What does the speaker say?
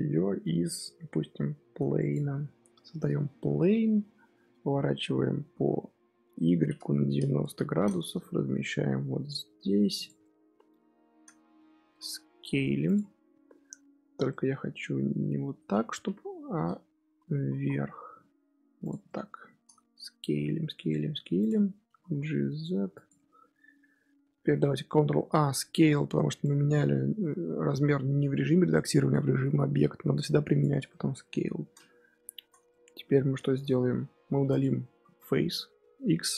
Your is, допустим, plane. Создаем plane, поворачиваем по Y на 90 градусов, размещаем вот здесь, скейлим. Только я хочу не вот так, чтобы, а вверх. Вот так. Скейлим, скейлим, скейлим. GZ. Теперь давайте Ctrl-A, Scale, потому что мы меняли размер не в режиме редактирования, а в режиме объекта. Надо всегда применять потом Scale. Теперь мы что сделаем? Мы удалим Face X